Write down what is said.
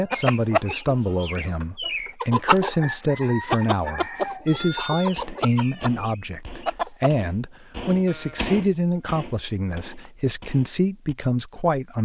get somebody to stumble over him and curse him steadily for an hour is his highest aim and object, and when he has succeeded in accomplishing this, his conceit becomes quite